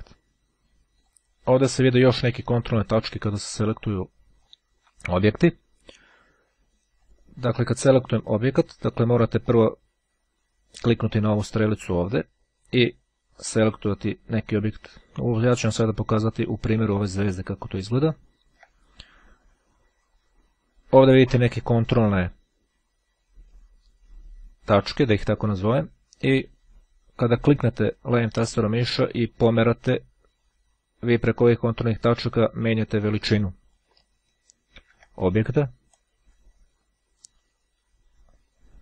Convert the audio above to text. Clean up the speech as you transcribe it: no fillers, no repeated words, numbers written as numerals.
Ovdje se vide još neke kontrolne tačke kada se selektuju objekti. Dakle, kad selektujem objekat, dakle morate prvo kliknuti na ovu strelicu ovdje i selektovati neki objekt. Ja ću vam sada pokazati u primjeru ove zvezde kako to izgleda. Ovdje vidite neke kontrolne tačke, da ih tako nazovem, i kada kliknete levim tasterom miša i pomerate, vi preko ovih kontrolnih tačaka menjate veličinu objekta.